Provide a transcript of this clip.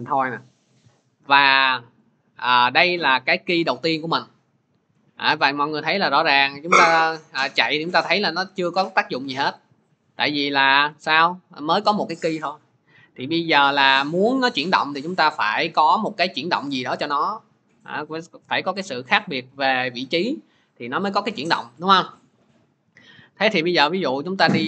thôi nè. Và đây là cái key đầu tiên của mình. Và mọi người thấy là rõ ràng chúng ta chạy thì chúng ta thấy là nó chưa có tác dụng gì hết. Tại vì là sao? Mới có một cái key thôi. Thì bây giờ là muốn nó chuyển động thì chúng ta phải có một cái chuyển động gì đó cho nó. Phải có cái sự khác biệt về vị trí thì nó mới có cái chuyển động, đúng không? Thế thì bây giờ ví dụ chúng ta đi